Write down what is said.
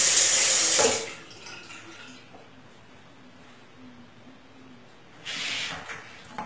(no speech)